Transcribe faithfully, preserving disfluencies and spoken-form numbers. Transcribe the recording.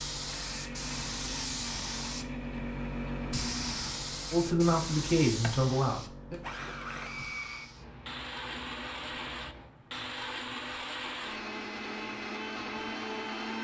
Pull to the mouth of the cave and tumble out. Yep.